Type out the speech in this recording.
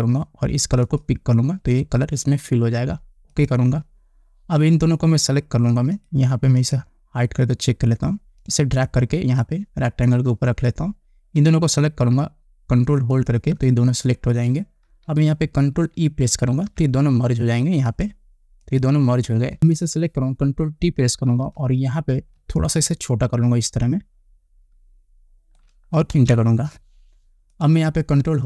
करूँगा और इस कलर को पिक कर लूँगा तो ये कलर इसमें फिल हो जाएगा। ओके करूँगा। अब इन दोनों को मैं सेलेक्ट कर लूँगा। मैं यहाँ पे मैं इसे हाइड करके चेक कर लेता हूँ। इसे ड्रैग करके यहाँ पे रेक्टेंगल के ऊपर रख लेता हूँ। इन दोनों को सेलेक्ट करूँगा कंट्रोल होल्ड करके तो ये दोनों सेलेक्ट हो जाएंगे। अब यहाँ पे कंट्रोल ई प्रेस करूँगा तो ये दोनों मर्ज हो जाएंगे। यहाँ पे तो ये दोनों मर्ज हो गए। मैं इसे सेलेक्ट करूँगा कंट्रोल टी प्रेस करूँगा और यहाँ पे थोड़ा सा इसे छोटा कर लूँगा इस तरह में और इंटर करूँगा। अब मैं यहाँ पे कंट्रोल